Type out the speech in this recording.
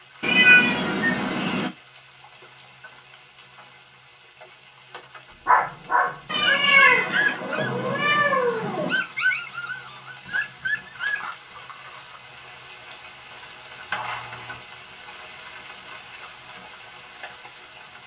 (no speech)